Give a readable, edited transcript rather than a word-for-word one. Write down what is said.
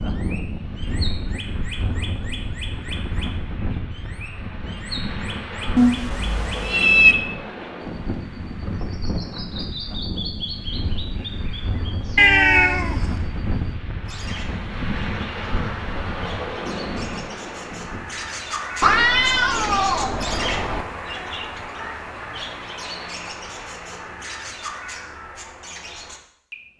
(no speech)